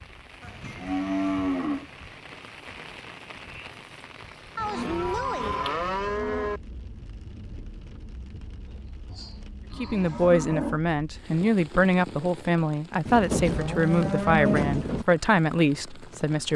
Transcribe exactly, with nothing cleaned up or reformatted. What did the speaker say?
Keeping the boys in a ferment and nearly burning up the whole family, I thought it safer to remove the firebrand, for a time at least, said Mister